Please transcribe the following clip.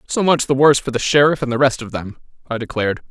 "So much the worse for the sheriff and the rest of them," I declared.